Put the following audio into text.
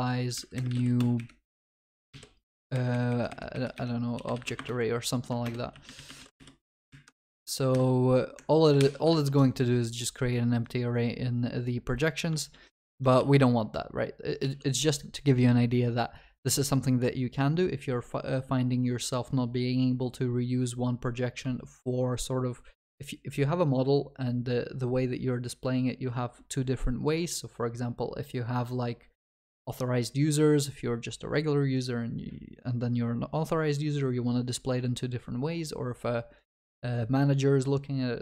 buys a new I don't know, object array or something like that. So all it's going to do is just create an empty array in the projections, but we don't want that, right? It's just to give you an idea that this is something that you can do if you're finding yourself not being able to reuse one projection for sort of, if you have a model and the way that you're displaying it, you have two different ways. So for example, if you have like authorized users, if you're just a regular user and then you're an authorized user, you want to display it in two different ways, or if a manager is looking at it,